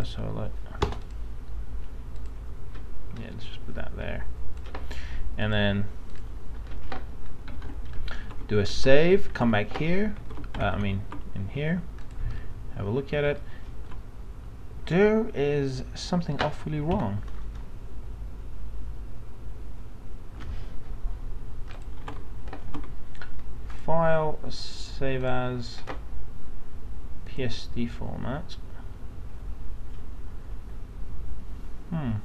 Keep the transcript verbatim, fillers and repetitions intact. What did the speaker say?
So let yeah, let's just put that there, and then do a save. Come back here. Uh, I mean, in here. Have a look at it. There is something awfully wrong. File, save as P S D format. Hmm.